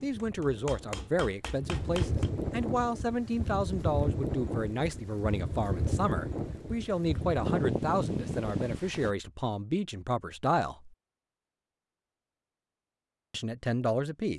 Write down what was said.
These winter resorts are very expensive places, and while $17,000 would do very nicely for running a farm in summer, we shall need quite $100,000 to send our beneficiaries to Palm Beach in proper style. At $10 apiece.